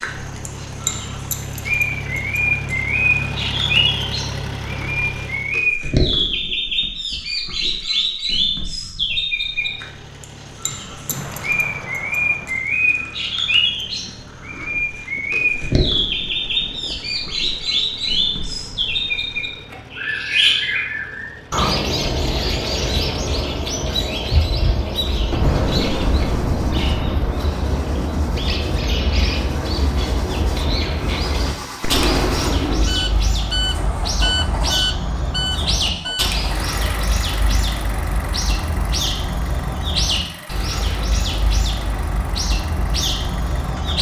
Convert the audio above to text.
(no speech)